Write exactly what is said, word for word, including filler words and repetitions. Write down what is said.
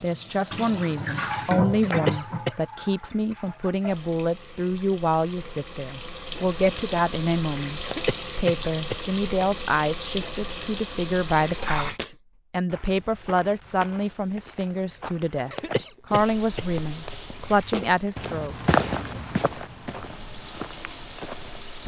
There's just one reason, only one, that keeps me from putting a bullet through you while you sit there. We'll get to that in a moment. Paper. Jimmy Dale's eyes shifted to the figure by the couch, and the paper fluttered suddenly from his fingers to the desk. Carling was reeling, clutching at his throat.